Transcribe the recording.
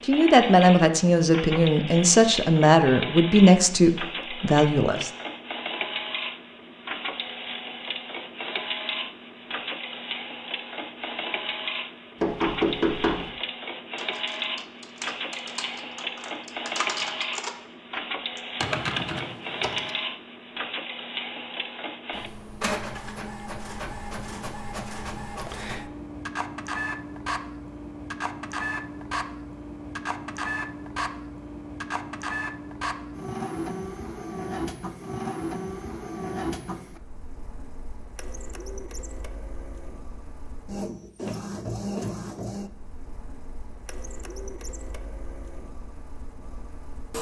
She knew that Madame Ratigno's opinion in such a matter would be next to valueless.